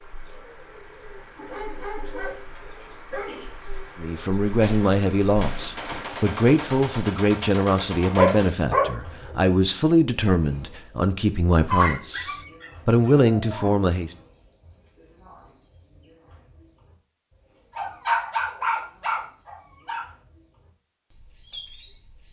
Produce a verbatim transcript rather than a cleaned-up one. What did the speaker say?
Me from regretting my heavy loss, but grateful for the great generosity of my benefactor, I was fully determined on keeping my promise, but unwilling to form a haste.